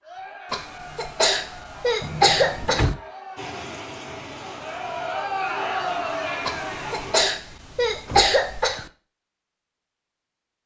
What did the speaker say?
(no speech)